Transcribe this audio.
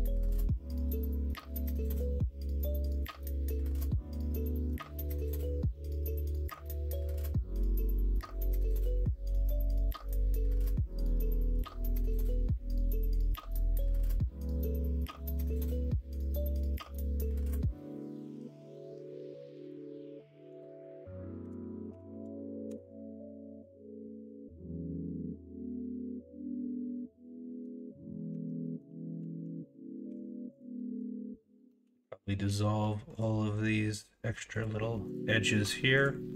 Dissolve all of these extra little edges here.